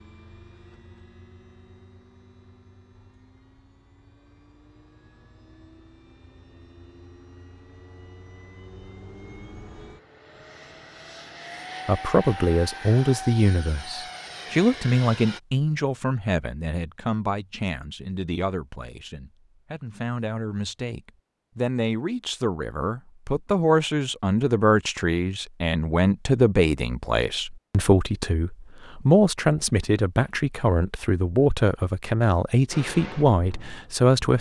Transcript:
Are probably as old as the universe. She looked to me like an angel from heaven that had come by chance into the other place and hadn't found out her mistake. Then they reached the river, put the horses under the birch trees, and went to the bathing place. In 1942, Morse transmitted a battery current through the water of a canal 80 feet wide so as to